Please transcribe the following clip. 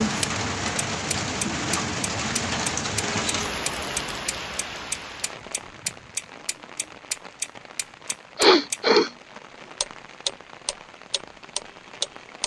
(no speech)